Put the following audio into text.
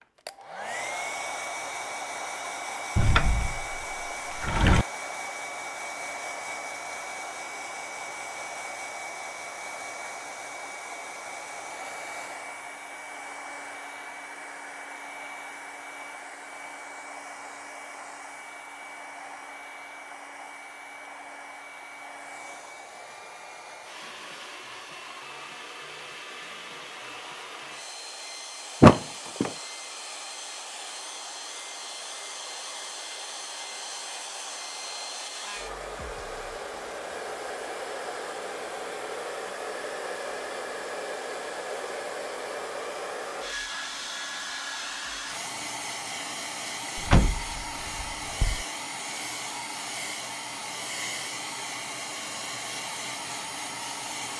(no speech)